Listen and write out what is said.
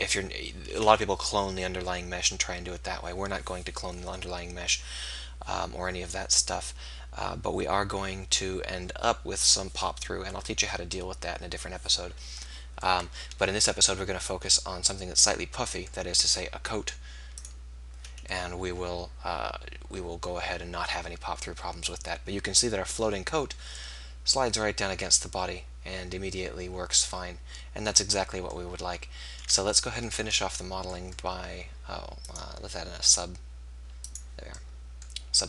if you're, a lot of people clone the underlying mesh and try and do it that way. We're not going to clone the underlying mesh or any of that stuff, but we are going to end up with some pop through, and I'll teach you how to deal with that in a different episode. But in this episode we're going to focus on something that's slightly puffy, that is to say a coat, and we will go ahead and not have any pop through problems with that. But you can see that our floating coat slides right down against the body and immediately works fine, and that's exactly what we would like. So let's go ahead and finish off the modeling by let's add in a sub. There we are.